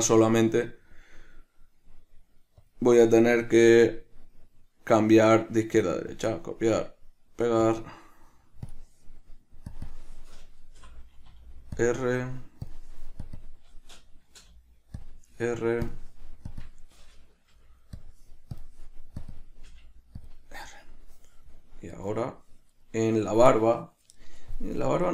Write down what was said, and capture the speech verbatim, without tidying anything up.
solamente voy a tener que cambiar de izquierda a derecha, copiar, pegar, R, R, R. Y ahora en la barba, en la barba